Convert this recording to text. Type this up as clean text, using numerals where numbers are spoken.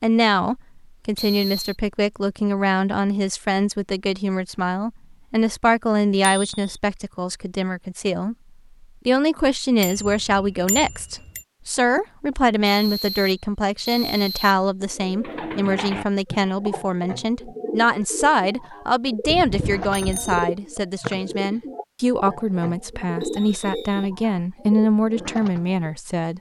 And now, continued Mr. Pickwick, looking around on his friends with a good-humored smile, and a sparkle in the eye which no spectacles could dim or conceal, the only question is, where shall we go next? Sir, replied a man with a dirty complexion and a towel of the same, emerging from the kennel before mentioned. Not inside? I'll be damned if you're going inside, said the strange man. A few awkward moments passed, and he sat down again, and in a more determined manner said,